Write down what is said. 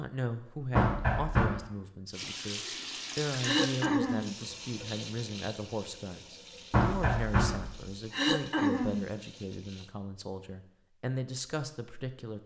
not know who had authorized the movements of the crew. Their idea was that a dispute had risen at the Horse Guards. The ordinary sappler is a great deal better educated than the common soldier, and they discussed the particular